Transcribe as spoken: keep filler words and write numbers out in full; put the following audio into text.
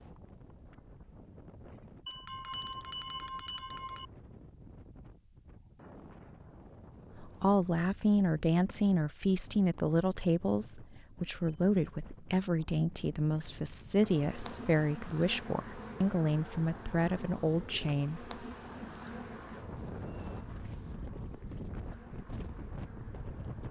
all laughing or dancing or feasting at the little tables, which were loaded with every dainty the most fastidious fairy could wish for, dangling from a thread of an old chain.